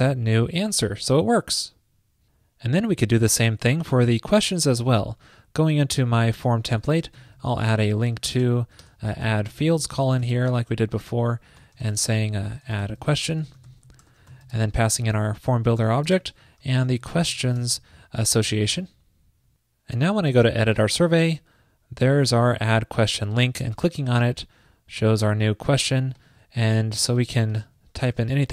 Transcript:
that new answer, so it works. And then we could do the same thing for the questions as well. Going into my form template, I'll add a link to add fields call in here like we did before, and saying add a question, and then passing in our form builder object and the questions association. And now when I go to edit our survey, there's our add question link, and clicking on it shows our new question, and so we can type in anything